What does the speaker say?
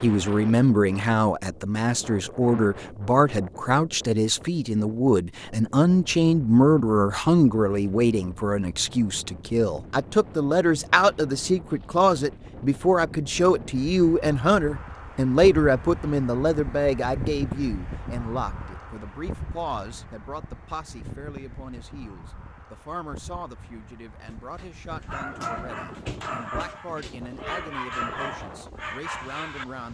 He was remembering how, at the master's order, Bart had crouched at his feet in the wood, an unchained murderer hungrily waiting for an excuse to kill. I took the letters out of the secret closet before I could show it to you and Hunter, and later I put them in the leather bag I gave you and locked it. With a brief pause that brought the posse fairly upon his heels, the farmer saw the fugitive and brought his shotgun to a ready, and Black Bart, in an agony of impatience, raced round and round